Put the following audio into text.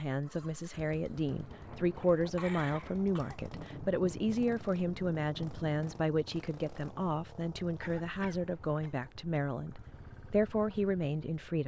hands of Mrs. Harriet Dean, 3/4 of a mile from Newmarket, but it was easier for him to imagine plans by which he could get them off than to incur the hazard of going back to Maryland. Therefore he remained in freedom.